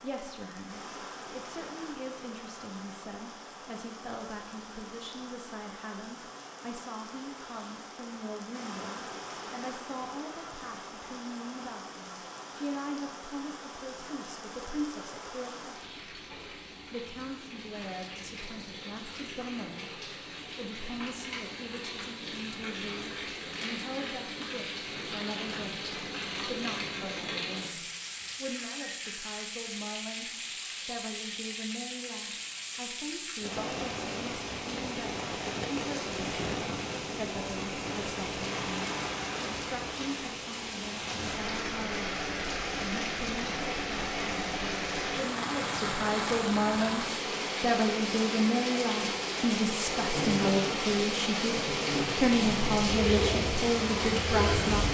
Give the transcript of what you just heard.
Yes, Your Highness. It certainly is interesting, he said, as he fell back into position beside Hannah. I saw him come from your window, and I saw all that passed between you in the balcony. He and I have promised to play tennis with the Princess at 3 o'clock." The Count's glare of disappointment lasted but a moment. The diplomacy of egotism came to a void, and he held back the gift for another day, but not for another woman. Wouldn't that have surprised old Marlanx? Beverly gave a merry laugh. "I fancy Baldos must have known better, and purposely so," said Beverly to herself in turn. Obstructions had come to him from Count Marlanx, and he couldn't accept them easily. Wouldn't that have surprised old Marlanx? Beverly gave a merry laugh. "You disgusting old fool," she hissed, turning upon him as she pulled the big brass knot